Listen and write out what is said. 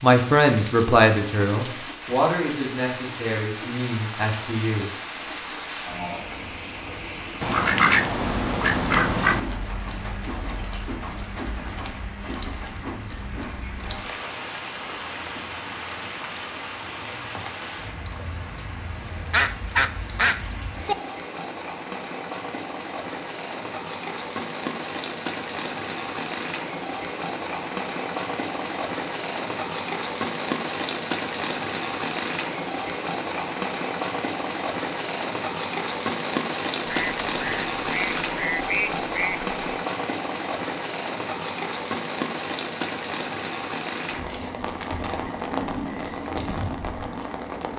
"My friends," replied the turtle, "water is as necessary to me as to you."